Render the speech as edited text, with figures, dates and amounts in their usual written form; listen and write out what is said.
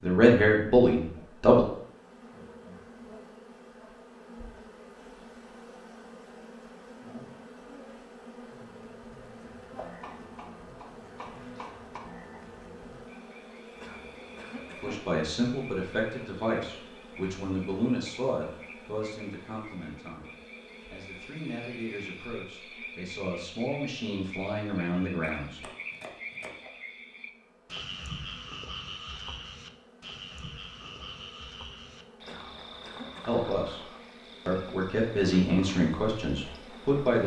The red-haired bully, double. Pushed by a simple but effective device, which when the balloonist saw it, caused him to compliment Tom. As the three navigators approached, they saw a small machine flying around the grounds. Help us. We're kept busy answering questions put by the